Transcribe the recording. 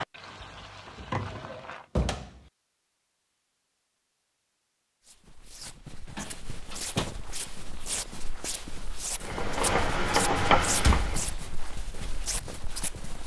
(no speech)